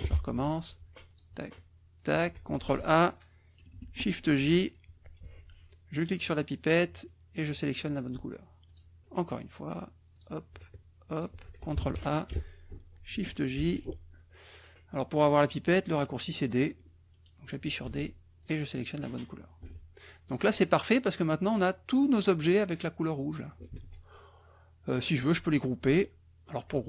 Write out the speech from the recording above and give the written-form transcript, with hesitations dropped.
Je recommence. Tac, tac, CTRL A, SHIFT J. Je clique sur la pipette et je sélectionne la bonne couleur. Encore une fois. Hop, hop, CTRL A, SHIFT J. Alors pour avoir la pipette, le raccourci c'est D. Donc j'appuie sur D et je sélectionne la bonne couleur. Donc là c'est parfait parce que maintenant on a tous nos objets avec la couleur rouge. Si je veux, je peux les grouper. Alors pour